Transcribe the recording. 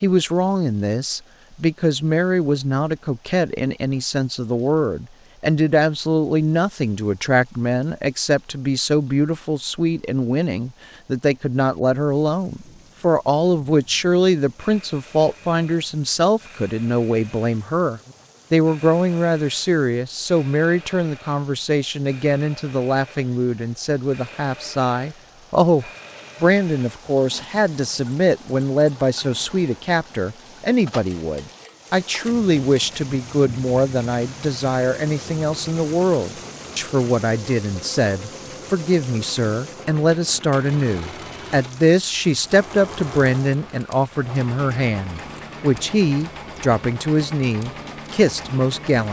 He was wrong in this, because Mary was not a coquette in any sense of the word, and did absolutely nothing to attract men except to be so beautiful, sweet, and winning that they could not let her alone. For all of which surely the Prince of Fault-Finders himself could in no way blame her. They were growing rather serious, so Mary turned the conversation again into the laughing mood and said with a half-sigh, "Oh, Brandon, of course, had to submit when led by so sweet a captor. Anybody would. I truly wish to be good more than I desire anything else in the world. For what I did and said, forgive me, sir, and let us start anew." At this, she stepped up to Brandon and offered him her hand, which he, dropping to his knee, kissed most gallantly.